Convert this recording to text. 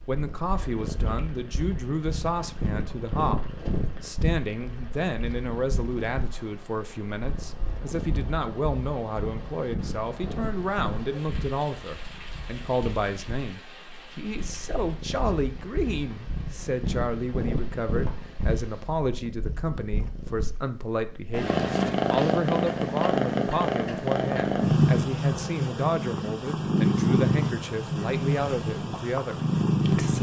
When the coffee was done, the Jew drew the saucepan to the hob, standing then in an irresolute attitude for a few minutes, as if he did not well know how to employ himself. He turned round and looked at Oliver, and called him by his name. "He's so jolly green," said Charlie, when he recovered, as an apology to the company for his unpolite behavior. Oliver held up the bottom of the pocket with one hand, as he had seen the Dodger hold it, and drew the handkerchief lightly out of it with the other.